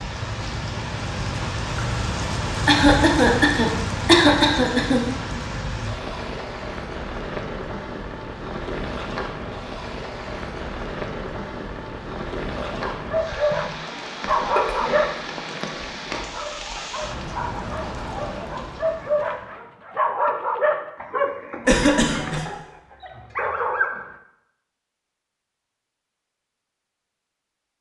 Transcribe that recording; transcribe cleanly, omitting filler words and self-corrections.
(no speech)